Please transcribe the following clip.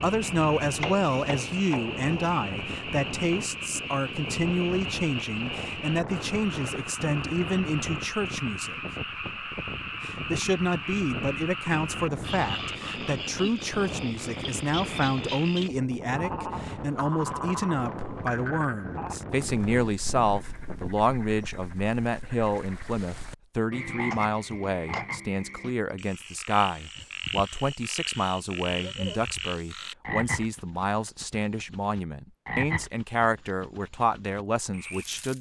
Others know as well as you and I that tastes are continually changing and that the changes extend even into church music. This should not be, but it accounts for the fact that true church music is now found only in the attic and almost eaten up by the worms. Facing nearly south, the long ridge of Manomet Hill in Plymouth, 33 miles away, stands clear against the sky, while 26 miles away in Duxbury, one sees the Miles Standish Monument. Haynes and Character were taught there lessons which stood